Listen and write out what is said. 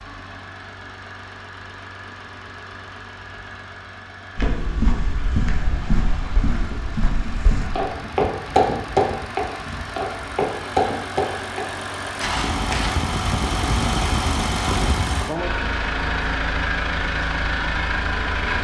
(no speech)